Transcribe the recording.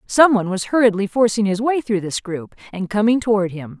Someone was hurriedly forcing his way through this group and coming toward him.